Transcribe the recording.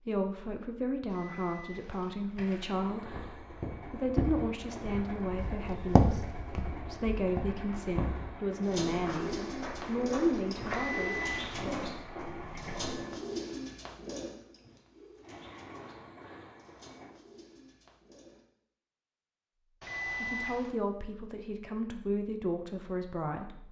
The old folk were very downhearted at parting from their child, but they did not wish to stand in the way of her happiness, so they gave their consent. He was no man-eater, nor woman-eater either. He told the old people that he had come to woo their daughter for his bride.